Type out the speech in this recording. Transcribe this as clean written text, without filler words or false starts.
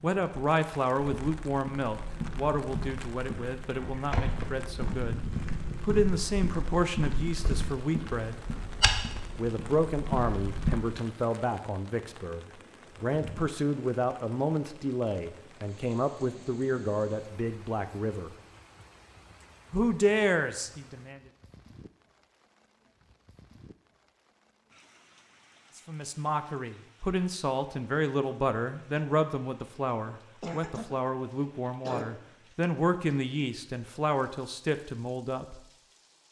Wet up rye flour with lukewarm milk. Water will do to wet it with, but it will not make the bread so good. Put in the same proportion of yeast as for wheat bread. With a broken army, Pemberton fell back on Vicksburg. Grant pursued without a moment's delay and came up with the rear guard at Big Black River. "Who dares?" he demanded. Infamous mockery. Put in salt and very little butter, then rub them with the flour. Wet the flour with lukewarm water. Then work in the yeast and flour till stiff to mold up.